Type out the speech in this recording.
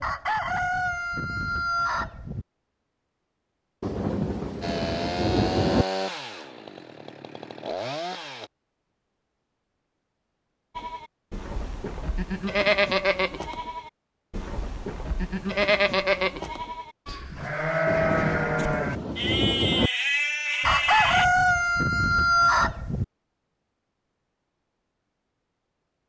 (no speech)